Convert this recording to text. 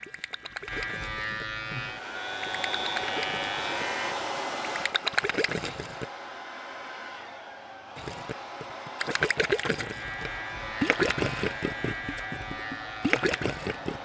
(no speech)